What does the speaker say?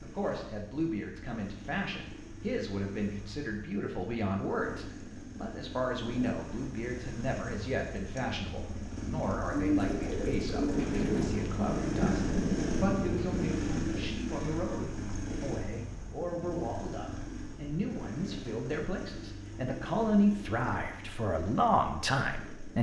Of course, had Bluebeards come into fashion, his would have been considered beautiful beyond words. But as far as we know, Bluebeards have never as yet been fashionable, nor are they likely to be so, because we see a cloud of dust. But it was only sheep on the road, away, or were walled up, and new ones filled their places, and the colony thrived for a long time.